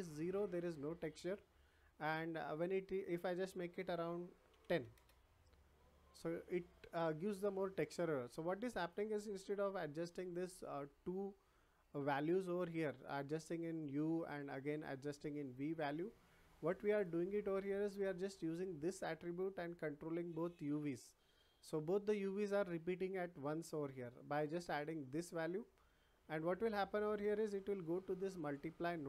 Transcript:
0, there is no texture, and when if I just make it around 10, so it gives the more texture error. So what is happening is, instead of adjusting this 2 values over here, adjusting in U and again adjusting in V value, what we are doing it over here is we are just using this attribute and controlling both UVs. So both the UVs are repeating at once over here by just adding this value. And what will happen over here is it will go to this multiply node